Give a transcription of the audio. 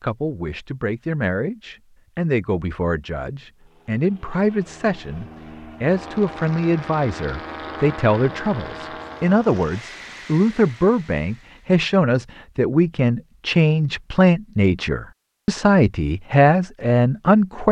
couple wish to break their marriage, and they go before a judge, and in private session, as to a friendly advisor, they tell their troubles. In other words, Luther Burbank has shown us that we can change plant nature. Society has an unquestioned